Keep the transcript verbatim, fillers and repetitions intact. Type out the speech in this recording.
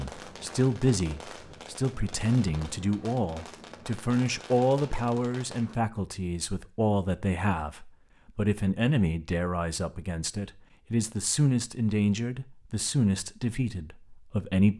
Still busy, still pretending to do all, to furnish all the powers and faculties with all that they have. But if an enemy dare rise up against it, it is the soonest endangered, the soonest defeated, of any